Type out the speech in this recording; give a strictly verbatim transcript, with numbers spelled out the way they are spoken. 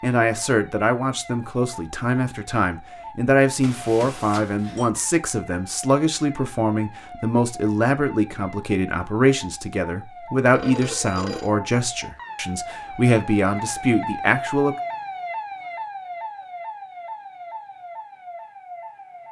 And I assert that I watched them closely time after time, and that I have seen four, five, and once six of them sluggishly performing the most elaborately complicated operations together, without either sound or gesture. We have beyond dispute the actual